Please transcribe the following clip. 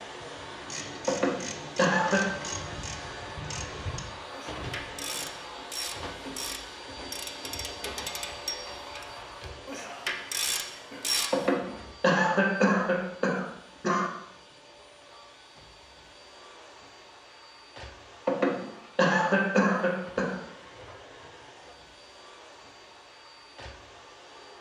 (no speech)